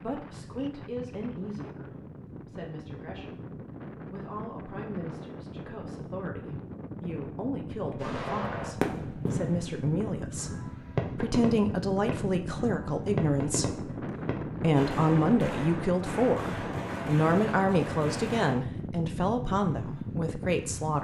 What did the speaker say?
But Squint is an easier, said Mr. Gresham. With all a Prime Minister's jocose authority. You only killed one fox, said Mr. Emilius, pretending a delightfully clerical ignorance. And on Monday you killed 4. The Norman army closed again and fell upon them with great slaughter.